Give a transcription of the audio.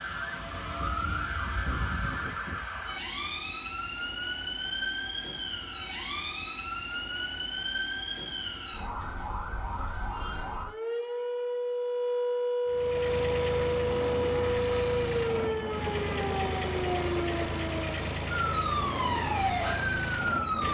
(no speech)